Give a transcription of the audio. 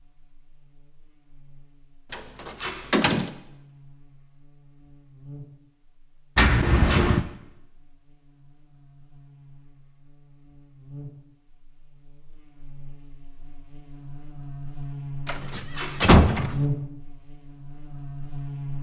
(no speech)